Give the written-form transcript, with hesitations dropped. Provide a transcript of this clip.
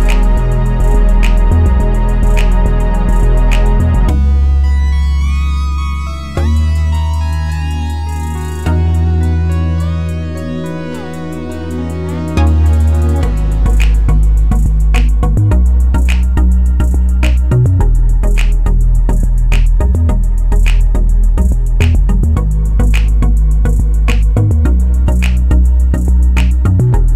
(no speech)